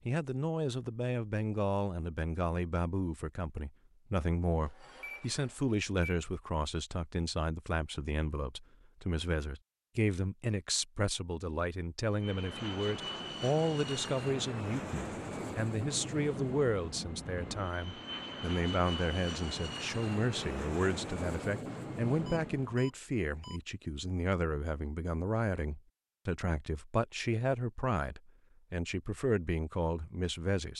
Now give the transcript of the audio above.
He had the noise of the Bay of Bengal and a Bengali babu for company, nothing more. He sent foolish letters with crosses tucked inside the flaps of the envelopes to Miss Vezers, gave them inexpressible delight in telling them in a few words all the discoveries of Newton and the history of the world since their time. Then they bowed their heads and said, "Show mercy," or words to that effect, and went back in great fear, each accusing the other of having begun the rioting. Attractive, but she had her pride, and she preferred being called Miss Vezers.